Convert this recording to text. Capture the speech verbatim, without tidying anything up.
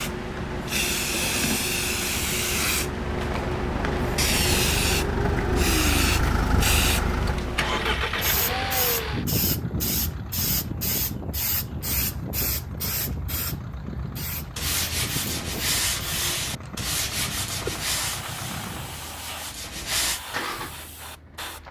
(no speech)